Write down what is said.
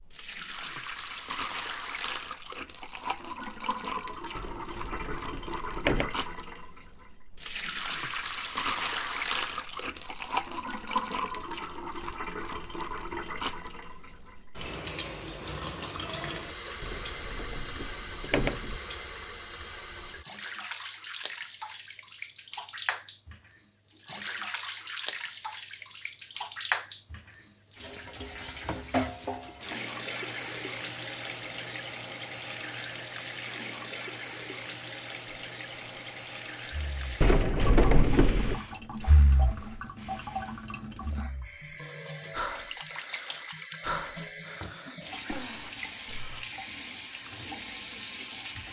(no speech)